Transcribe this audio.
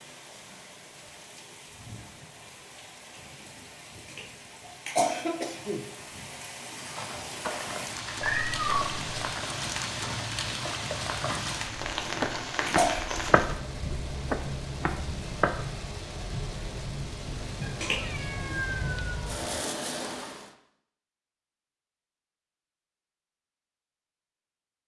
(no speech)